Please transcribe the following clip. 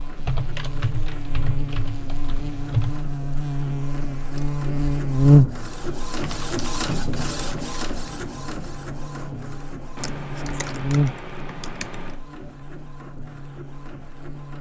(no speech)